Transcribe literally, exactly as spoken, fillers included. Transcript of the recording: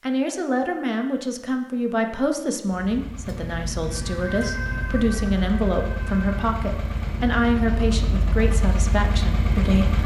"And here's a letter, ma'am, which has come for you by post this morning," said the nice old stewardess, producing an envelope from her pocket, and eyeing her patient with great satisfaction. Her